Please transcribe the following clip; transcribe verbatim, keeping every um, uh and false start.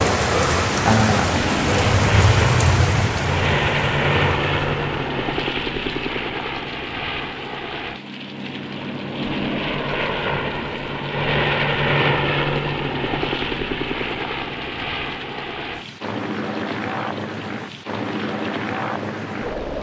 (no speech)